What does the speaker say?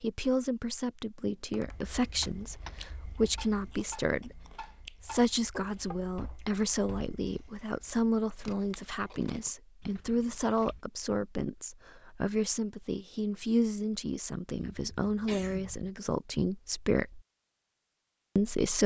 He appeals imperceptibly to your affections, which cannot be stirred. Such is God's will, ever so lightly, without some little thrillings of happiness, and through the subtle absorbance of your sympathy he infuses into you something of his own hilarious and exulting spirit. Is so